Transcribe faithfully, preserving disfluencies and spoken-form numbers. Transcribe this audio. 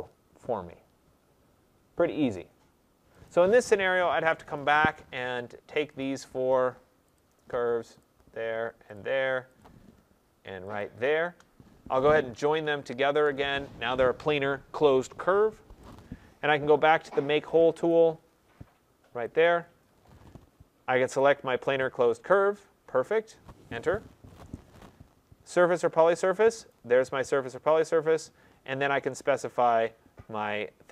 for me. Pretty easy. So in this scenario, I'd have to come back and take these four curves there and there and right there. I'll go ahead and join them together again. Now they're a planar closed curve. And I can go back to the Make Hole tool right there. I can select my planar closed curve. Perfect. Enter. Surface or polysurface. There's my surface or polysurface. And then I can specify my